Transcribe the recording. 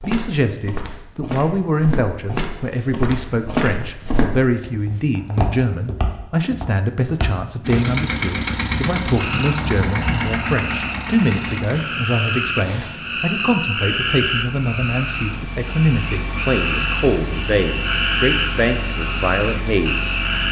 He suggested that while we were in Belgium, where everybody spoke French, or very few indeed knew German, I should stand a better chance of being understood if I talked less German and more French. 2 minutes ago, as I have explained, I could contemplate the taking of another man's seat with equanimity. The plain was cold and vague, great banks of violet haze,